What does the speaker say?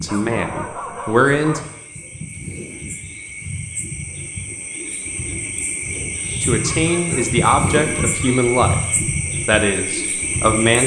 Man, we're in to attain is the object of human life, that is, of man's